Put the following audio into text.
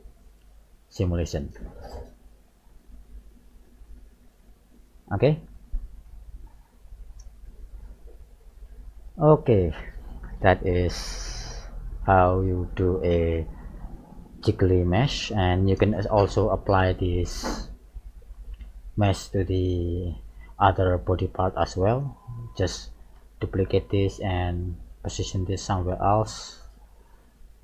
simulation. Okay, that is how you do a jiggly mesh, and you can also apply this mesh to the other body part as well. Just duplicate this and position this somewhere else